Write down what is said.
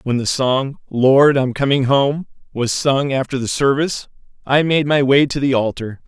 When the song, "Lord, I'm Coming Home," was sung after the service, I made my way to the altar.